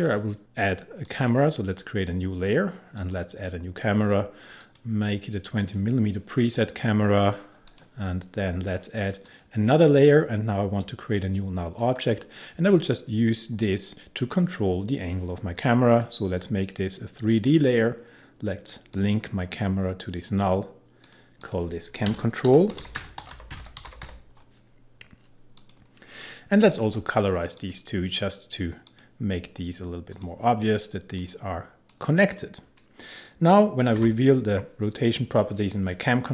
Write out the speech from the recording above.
Here I will add a camera, so let's create a new layer and let's add a new camera, make it a 20mm preset camera, and then let's add another layer. And now I want to create a new null object, and I will just use this to control the angle of my camera. So let's make this a 3D layer. Let's link my camera to this null, call this cam control. And let's also colorize these two just to make these a little bit more obvious that these are connected. Now, when I reveal the rotation properties in my cam